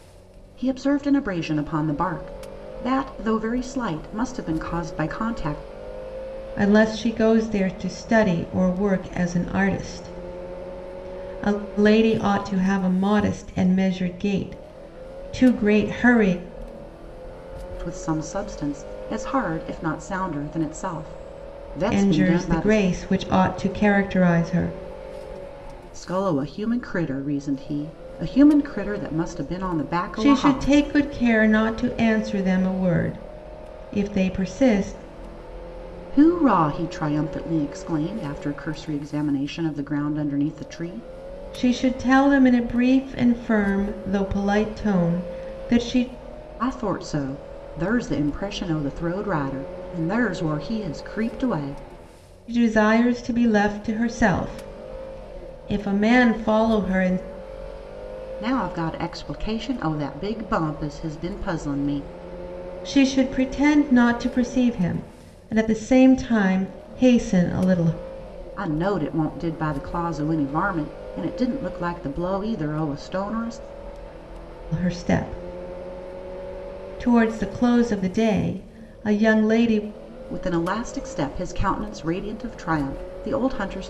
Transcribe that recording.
He observed an abrasion upon the bark. That, though very slight, must have been caused by contact. Unless she goes there to study or work as an artist. A lady ought to have a modest and measured gait. Too great hurry with some substance, as hard, if not sounder, than itself. Injures the grace which ought to characterize her. Scullo, a human critter, reasoned he. A human critter that must have been on the back of a hawk. She should take good care not to answer them a word. If they persist... Hoorah! He triumphantly exclaimed after a cursory examination of the ground underneath the tree. She should tell them in a brief and firm, though polite tone, that she... I thought so. There's the impression o' the throwed rider, and there's where he has creeped away. She desires to be left to herself. If a man follow her and... Now I've got explication o' that big bump as has been puzzling me. She should pretend not to perceive him, and at the same time hasten a little. I knowed it won't did by the claws o' any varmint, and it didn't look like the blow either o' a stone or her step. Towards the close of the day, a young lady with an elastic step, his countenance radiant of triumph, the old hunter's